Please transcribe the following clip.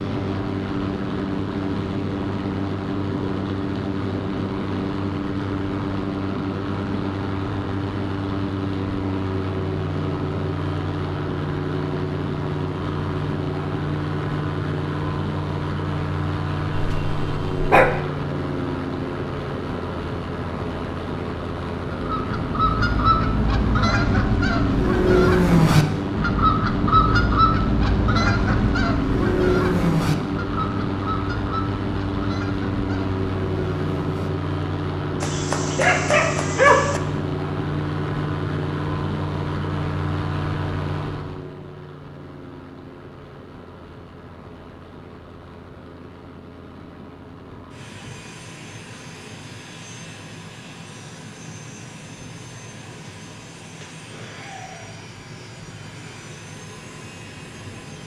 (no speech)